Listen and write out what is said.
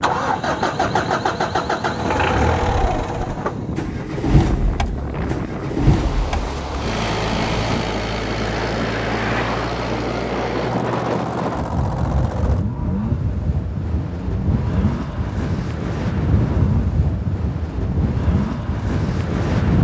(no speech)